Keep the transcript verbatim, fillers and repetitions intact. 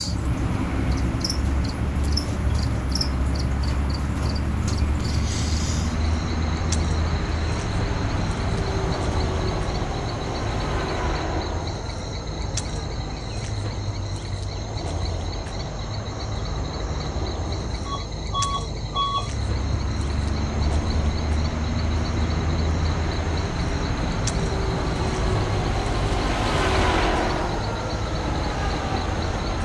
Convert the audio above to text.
(no speech)